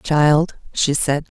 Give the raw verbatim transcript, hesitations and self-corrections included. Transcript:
"Child," she said,